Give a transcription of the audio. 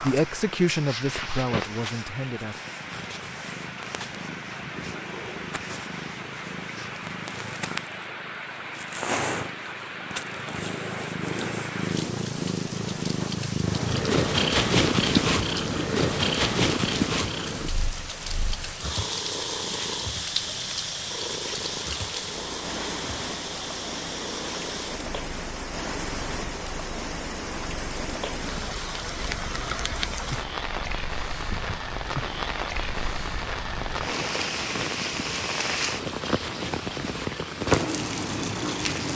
The execution of this prelate was intended as